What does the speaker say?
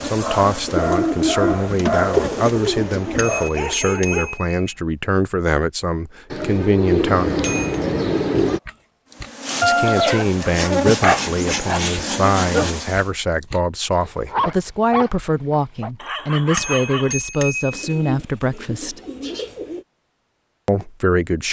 Some tossed them unconcernedly down. Others hid them carefully, asserting their plans to return for them at some convenient time. His canteen banged rhythmically upon his thigh, and his haversack bobbed softly. But the squire preferred walking, and in this way they were disposed of soon after breakfast. Very good